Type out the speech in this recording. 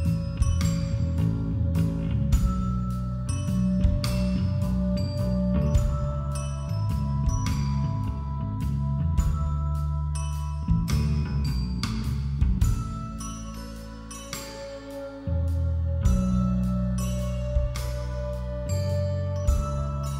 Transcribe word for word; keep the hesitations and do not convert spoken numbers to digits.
(no speech)